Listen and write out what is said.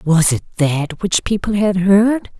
Was it that which people had heard?